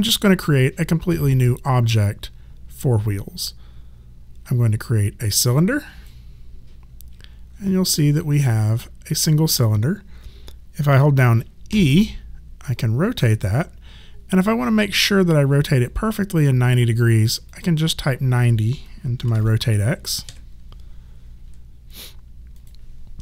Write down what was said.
I'm just going to create a completely new object for wheels. I'm going to create a cylinder, and you'll see that we have a single cylinder. If I hold down E, I can rotate that, and if I want to make sure that I rotate it perfectly in 90 degrees, I can just type 90 into my rotate X.